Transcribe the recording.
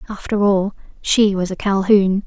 After all, she was a Calhoun.